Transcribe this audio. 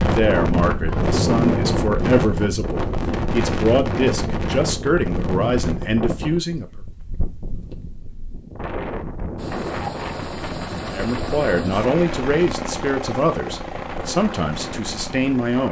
There, Margaret, the sun is forever visible, its broad disk just skirting the horizon and diffusing a I am required not only to raise the spirits of others, but sometimes to sustain my own.